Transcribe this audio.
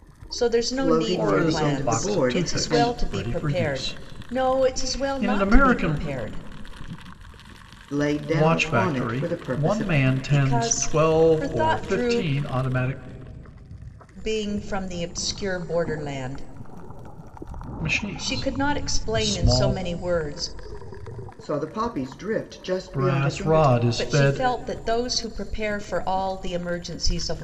So there's no need for plans. It's as well to be prepared. No, it's as well not to be prepared. Laid down watch factory, one man tends 12 or 15 automatic. Being from the obscure borderland, machines. She could not explain in so many words. Saw the poppies drift just beyond the rod is but fed. She felt that those who prepare for all the emergencies of